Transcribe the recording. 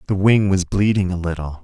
The wing was bleeding a little.